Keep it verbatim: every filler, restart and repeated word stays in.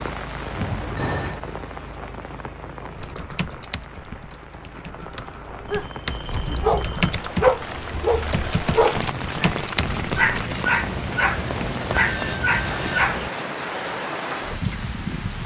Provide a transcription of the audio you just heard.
(no speech)